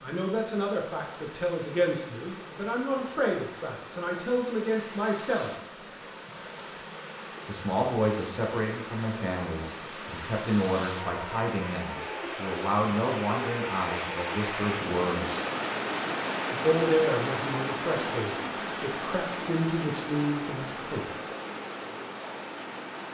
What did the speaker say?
I know that's another fact that tells against me, but I'm not afraid of facts, and I tell them against myself. The small boys have separated from their families and kept in order by tithing them, who allow no wandering eyes or whispered words. The cold air went on the threshold. It crept into the sleeves of his coat.